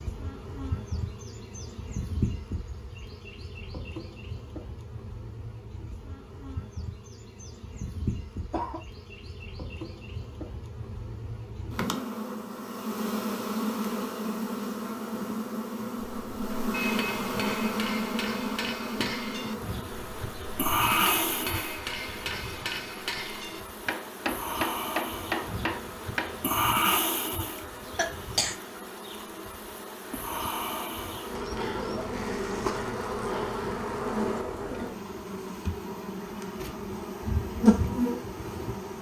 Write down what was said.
(no speech)